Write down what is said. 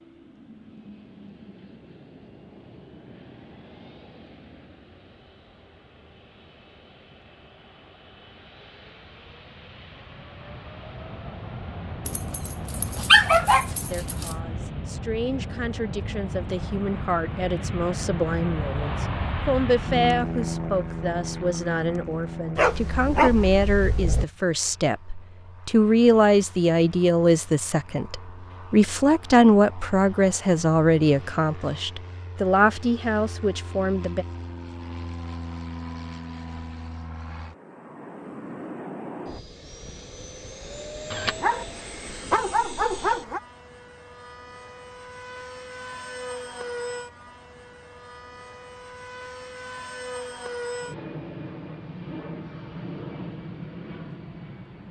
Their cause, strange contradictions of the human heart at its most sublime moments. Combeferre, who spoke thus, was not an orphan. To conquer matter is the first step. To realize the ideal is the second. Reflect on what progress has already accomplished. The lofty house which formed the